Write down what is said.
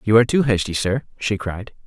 "You are too hasty, sir," she cried.